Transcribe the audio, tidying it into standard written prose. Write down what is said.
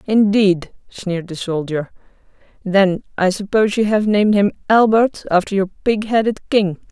"Indeed," sneered the soldier. "Then I suppose you have named him Albert after your pig-headed king."